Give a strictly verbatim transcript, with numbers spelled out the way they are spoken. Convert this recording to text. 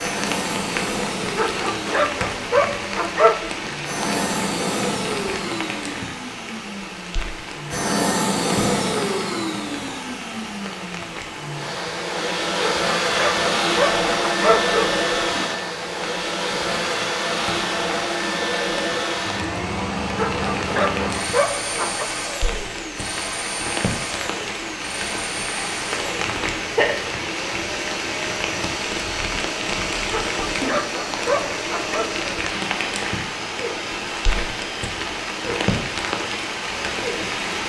(no speech)